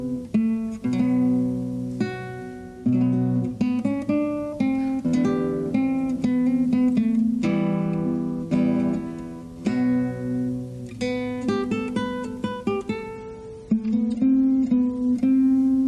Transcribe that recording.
(no speech)